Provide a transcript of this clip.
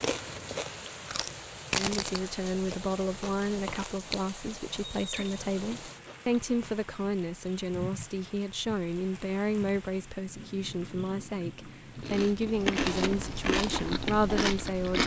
And as he returned with a bottle of wine and a couple of glasses, which he placed on the table, thanked him for the kindness and generosity he had shown in bearing Mowbray's persecution for my sake, and in giving up his own situation, rather than say or